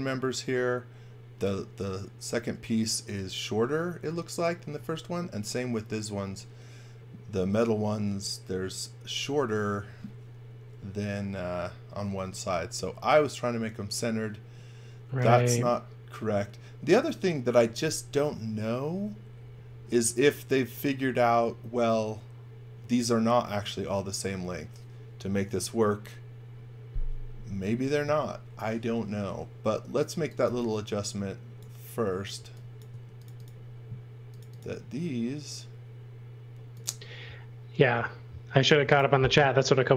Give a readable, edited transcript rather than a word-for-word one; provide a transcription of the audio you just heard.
members here. The second piece is shorter, it looks like, than the first one, and same with these ones. The metal ones, there's shorter than on one side. So I was trying to make them centered. Right. That's not correct. The other thing that I just don't know is if they've figured out, well, these are not actually all the same length to make this work. Maybe they're not. I don't know. But let's make that little adjustment first. That these... Yeah, I should have caught up on the chat. That's what a couple